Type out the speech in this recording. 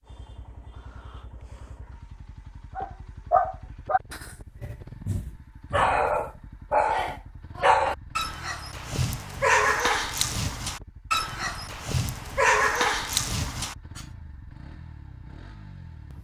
(no speech)